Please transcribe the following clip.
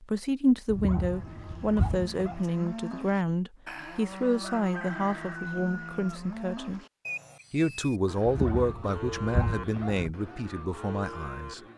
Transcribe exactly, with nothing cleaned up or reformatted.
Proceeding to the window, one of those opening to the ground, he threw aside the half of the warm crimson curtain. Here too was all the work by which man had been made repeated before my eyes.